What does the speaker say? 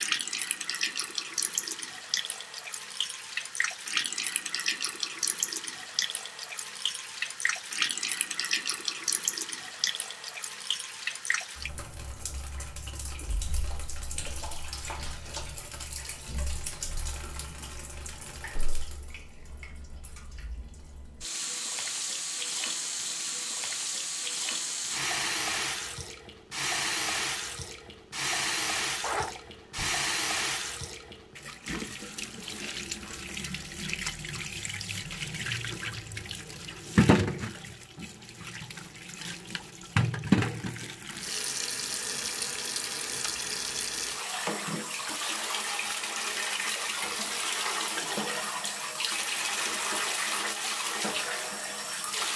(no speech)